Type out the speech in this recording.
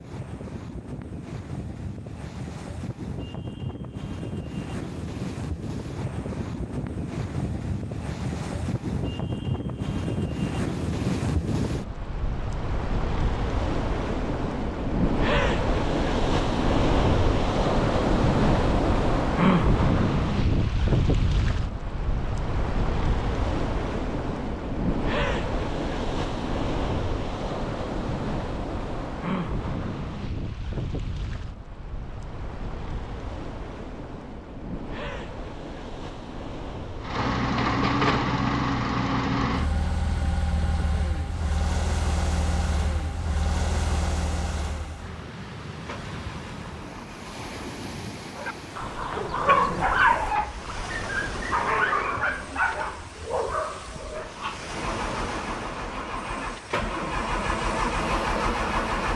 (no speech)